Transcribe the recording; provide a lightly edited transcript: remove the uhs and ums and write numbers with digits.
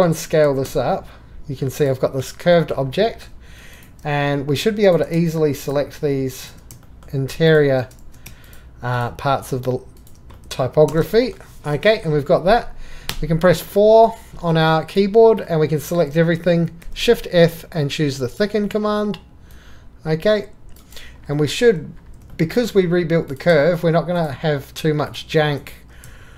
And scale this up. You can see I've got this curved object, and we should be able to easily select these interior parts of the typography. Okay, and we've got that. We can press 4 on our keyboard and we can select everything, Shift F, and choose the thicken command. Okay, and we should, because we rebuilt the curve, we're not going to have too much jank